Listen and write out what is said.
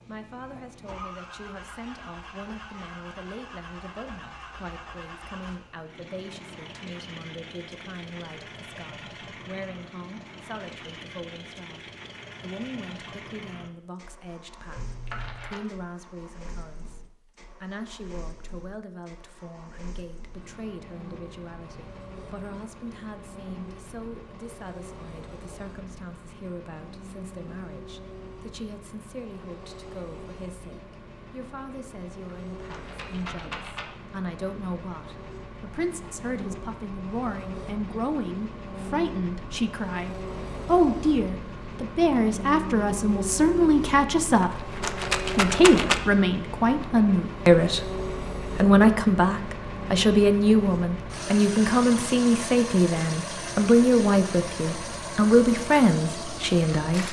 My father has told me that you have sent off one of the men with a late letter to Beaumont, cried Grace, coming out vivaciously to meet him under the declining light of the sky, wherein hung, solitary, the folding star. The woman went quickly down the box-edged path, between the raspberries and currants, and as she walked, her well-developed form and gait betrayed her individuality, but her husband had seemed so dissatisfied with the circumstances hereabout since their marriage, that she had sincerely hoped to go for his sake. Your father says you are in the palace and jealous, and I don't know what. The princess heard his puffing and roaring, and growing frightened, she cried, "Oh dear, the bear is after us and will certainly catch us up." The tailor remained quite unmoved. And when I come back, I shall be a new woman, and you can come and see me safely then, and bring your wife with you, and we'll be friends, she and I.